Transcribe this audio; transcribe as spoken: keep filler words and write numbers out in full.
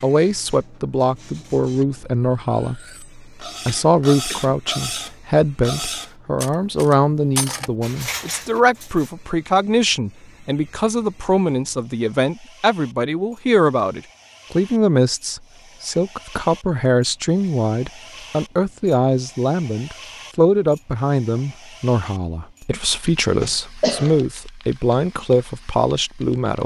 Away swept the block that bore Ruth and Norhala. I saw Ruth crouching, head bent, her arms around the knees of the woman. It's direct proof of precognition, and because of the prominence of the event, everybody will hear about it. Cleaving the mists, silk of copper hair streaming wide, unearthly eyes lambent, floated up behind them, Norhala. It was featureless, smooth, a blind cliff of polished blue metal.